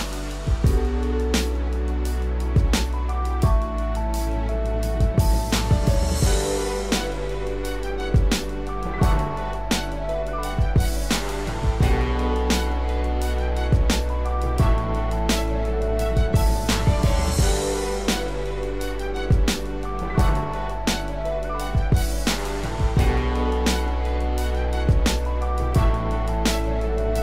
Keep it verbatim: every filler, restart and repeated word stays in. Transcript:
(no speech)